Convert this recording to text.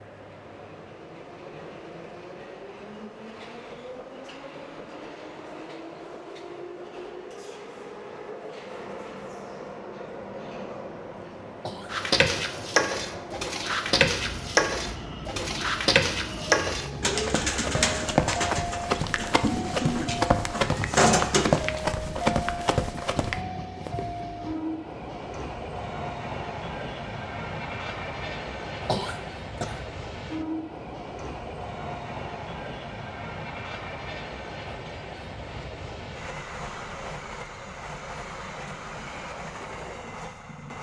(no speech)